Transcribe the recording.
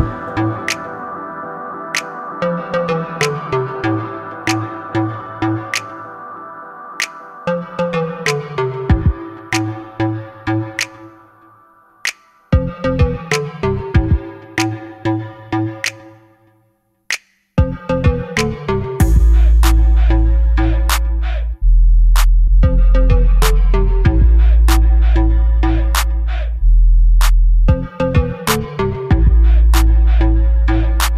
(no speech)